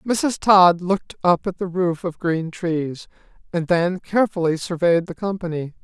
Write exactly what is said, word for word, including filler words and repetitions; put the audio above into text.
Missus Todd looked up at the roof of green trees, and then carefully surveyed the company.